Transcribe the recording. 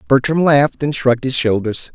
Bertram laughed and shrugged his shoulders.